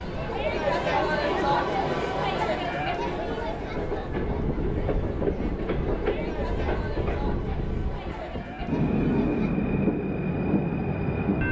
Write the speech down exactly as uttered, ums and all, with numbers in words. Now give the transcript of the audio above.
(no speech)